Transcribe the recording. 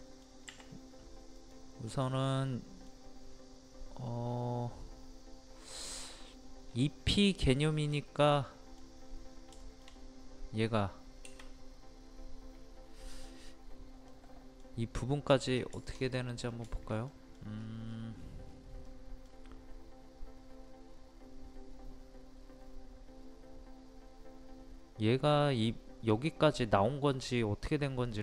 우선은 EP 개념이니까 얘가 이 부분까지 어떻게 되는지 한번 볼까요? 얘가 여기까지 나온 건지 어떻게 된 건지